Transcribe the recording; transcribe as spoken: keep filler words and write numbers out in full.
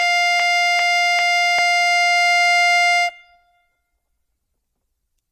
(no speech)